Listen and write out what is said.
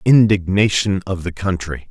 indignation of the country.